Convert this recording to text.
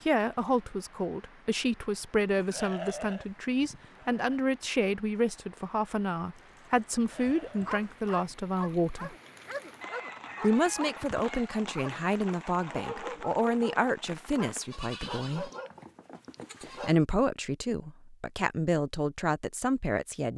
Here a halt was called, a sheet was spread over some of the stunted trees, and under its shade we rested for half an hour, had some food and drank the last of our water. "We must make for the open country and hide in the fog bank, or in the arch of Finnis," replied the boy. "And in poetry too." But Cap'n Bill told Trot that some parrots he had